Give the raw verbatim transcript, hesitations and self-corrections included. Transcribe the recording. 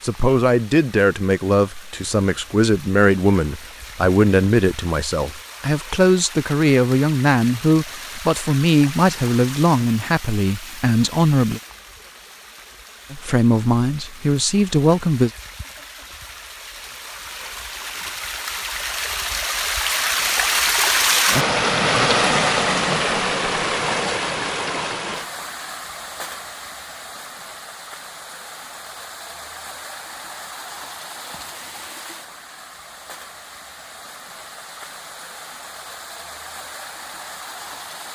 Suppose I did dare to make love to some exquisite married woman, I wouldn't admit it to myself. I have closed the career of a young man who, but for me, might have lived long and happily and honorably. Frame of mind, he received a welcome visit.